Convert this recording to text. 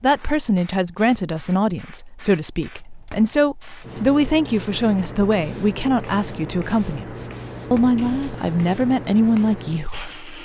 that personage has granted us an audience, so to speak. And so, though we thank you for showing us the way, we cannot ask you to accompany us. Well, my lad, I've never met anyone like you.